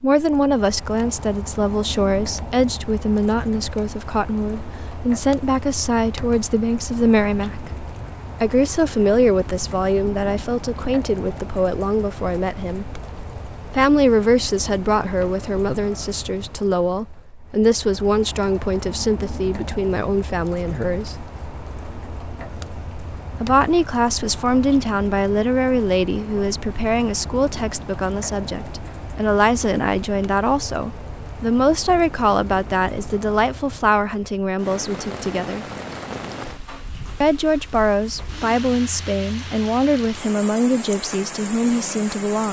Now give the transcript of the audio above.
More than one of us glanced at its level shores, edged with a monotonous growth of cottonwood, and sent back a sigh towards the banks of the Merrimack. I grew so familiar with this volume that I felt acquainted with the poet long before I met him. Family reverses had brought her with her mother and sisters to Lowell, and this was one strong point of sympathy between my own family and hers. A botany class was formed in town by a literary lady who was preparing a school textbook on the subject, and Eliza and I joined that also. The most I recall about that is the delightful flower hunting rambles we took together. I read George Borrow's Bible in Spain and wandered with him among the gypsies to whom he seemed to belong.